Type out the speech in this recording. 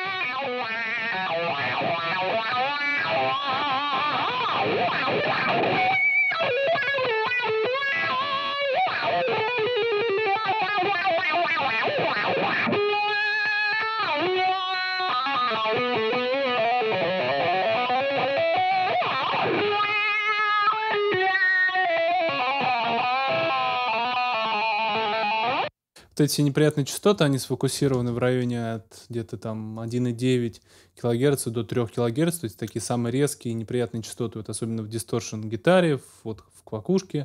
Эти неприятные частоты, они сфокусированы в районе от где-то там 1,9 кГц до 3 кГц, то есть такие самые резкие неприятные частоты, вот особенно в дисторшн гитаре, вот в квакушке,